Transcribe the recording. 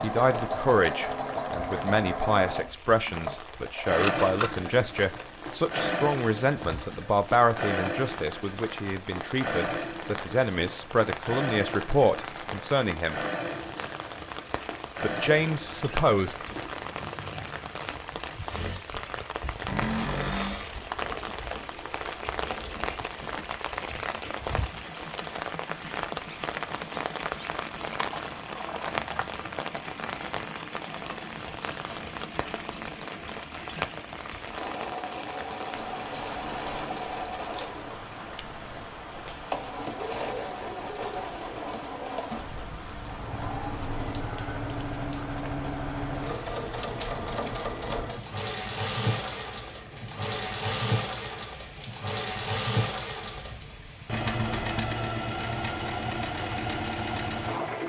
He died with courage, and with many pious expressions, but showed, by look and gesture, such strong resentment at the barbarity and injustice with which he had been treated, that his enemies spread a calumnious report concerning him. But James supposed